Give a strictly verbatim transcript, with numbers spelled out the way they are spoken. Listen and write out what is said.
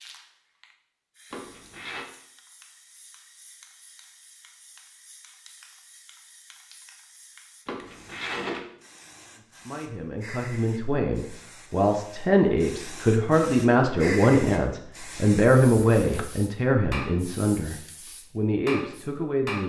Smite him and cut him in twain, whilst ten apes could hardly master one ant, and bear him away and tear him in sunder. When the apes took away the